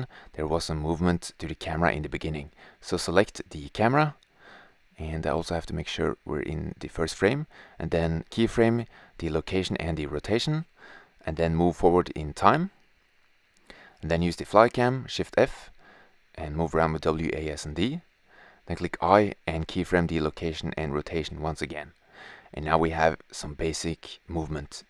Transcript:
there was some movement to the camera in the beginning. So select the camera, and I also have to make sure we're in the first frame, and then keyframe the location and the rotation, and then move forward in time. And then use the fly cam, Shift F, and move around with W, A, S, and D. Then click I and keyframe the location and rotation once again. And now we have some basic movement